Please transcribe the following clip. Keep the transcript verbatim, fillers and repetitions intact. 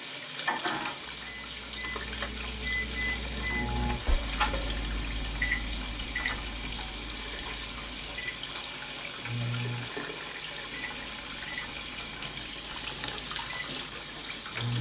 (no speech)